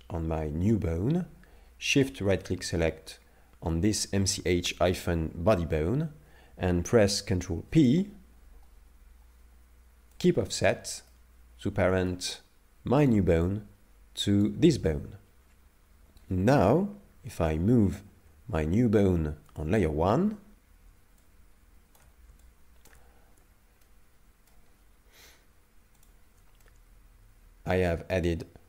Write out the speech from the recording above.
on my new bone, shift right click select on this MCH-body bone and press Ctrl P, keep offset to parent my new bone to this bone. Now, if I move my new bone on layer 1, I have added